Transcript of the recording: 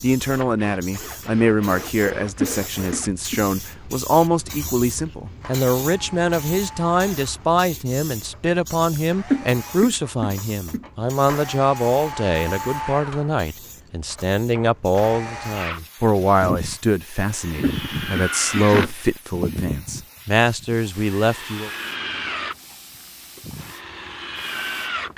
The internal anatomy, I may remark here as dissection has since shown, was almost equally simple. And the rich men of his time despised him and spit upon him and crucified him. I'm on the job all day and a good part of the night, and standing up all the time. For a while I stood fascinated by that slow, fitful advance. Masters, we left you...